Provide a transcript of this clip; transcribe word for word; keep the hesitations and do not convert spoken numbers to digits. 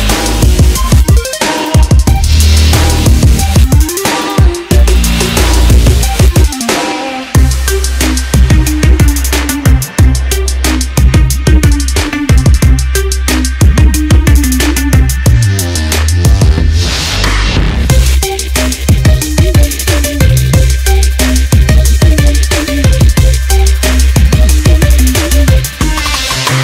(no speech)